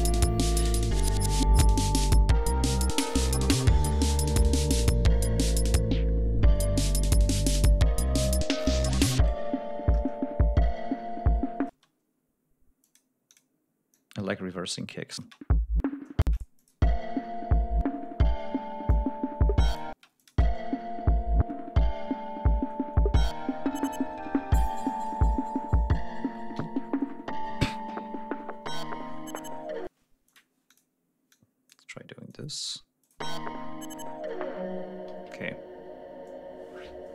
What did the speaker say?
I like reversing kicks. Try doing this. Okay.